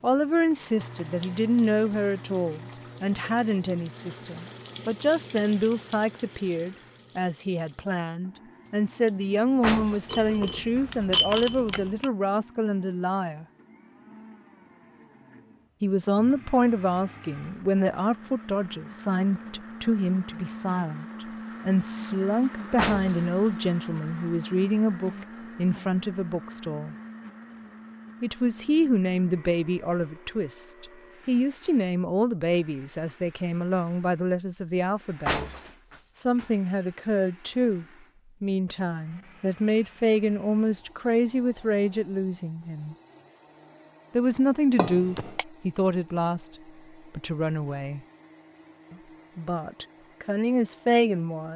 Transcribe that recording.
Oliver insisted that he didn't know her at all and hadn't any sister. But just then Bill Sikes appeared, as he had planned, and said the young woman was telling the truth and that Oliver was a little rascal and a liar. He was on the point of asking when the Artful Dodger signed to him to be silent and slunk behind an old gentleman who was reading a book in front of a bookstall. It was he who named the baby Oliver Twist. He used to name all the babies as they came along by the letters of the alphabet. Something had occurred, too, meantime, that made Fagin almost crazy with rage at losing him. There was nothing to do, he thought at last, but to run away. But, cunning as Fagin was,